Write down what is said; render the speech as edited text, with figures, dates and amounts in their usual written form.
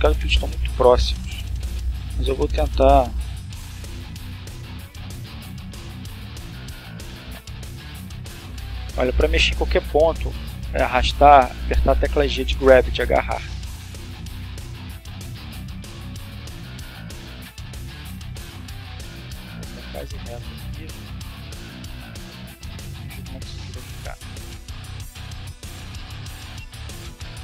caso que eles estão muito próximos. Mas eu vou tentar... Olha, para mexer em qualquer ponto, é arrastar, apertar a tecla G de grab, de agarrar. Vou quase reto aqui. Deixa eu ver como é que isso aqui vai ficar.